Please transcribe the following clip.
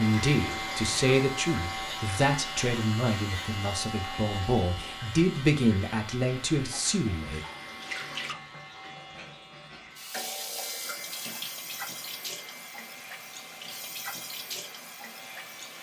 Indeed, to say the truth, that dread of mind in the philosophic Bonbon did begin at length to assume me.